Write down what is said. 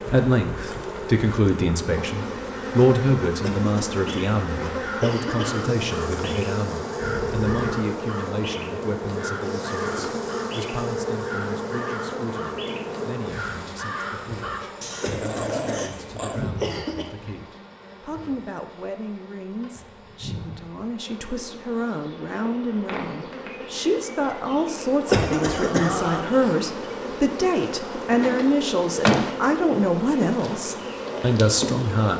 At length, to conclude the inspection, Lord Herbert and the Master of the Armoury held consultation with the head armourer, and the mighty accumulation of weapons of all sorts was passed under the most rigid scrutiny, many of them sent to the forge, and others carried to the ground floor of the keep. "Talking about wedding rings," she went on, as she twisted her own round and round, "she's got all sorts of things written inside hers, the date and their initials, and I don't know what else." Belinda's strong heart